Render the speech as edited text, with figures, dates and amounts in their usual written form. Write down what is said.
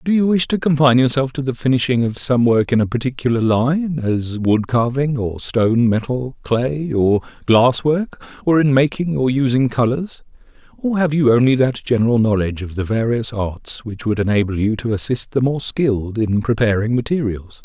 Do you wish to confine yourself to the finishing of some work in a particular line, as wood carving, or stone, metal, clay, or glass work, or in making or using colours? Or have you only that general knowledge of the various arts which would enable you to assist the more skilled in preparing materials?